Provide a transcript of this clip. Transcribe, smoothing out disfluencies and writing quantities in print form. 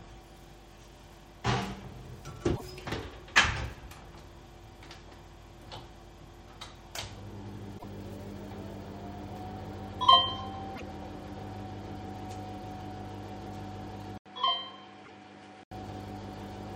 (no speech)